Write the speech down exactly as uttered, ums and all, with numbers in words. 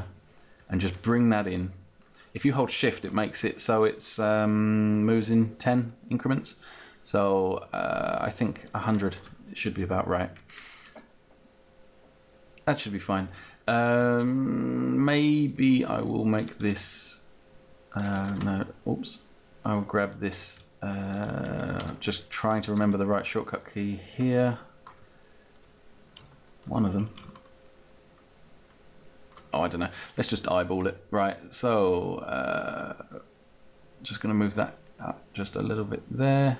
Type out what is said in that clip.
and just bring that in. If you hold shift, it makes it so it's um, moves in ten increments. So uh, I think one hundred should be about right. That should be fine. Um, maybe I will make this, uh, no, oops. I will grab this, uh, just trying to remember the right shortcut key here. One of them. Oh, I don't know. Let's just eyeball it. Right, so uh, just going to move that up just a little bit there.